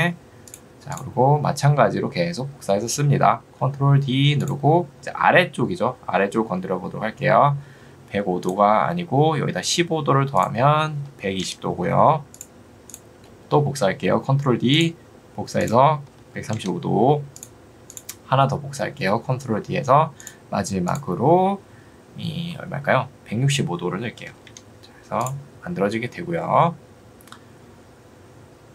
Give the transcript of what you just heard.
자, 그리고 마찬가지로 계속 복사해서 씁니다. 컨트롤 D 누르고 이제 아래쪽이죠. 아래쪽 건드려 보도록 할게요. 105도가 아니고 여기다 15도를 더하면 120도고요. 또 복사할게요. 컨트롤 D 복사해서 135도. 하나 더 복사할게요. 컨트롤 D에서 마지막으로 얼마일까요? 165도를 넣을게요. 자, 그래서 만들어지게 되고요.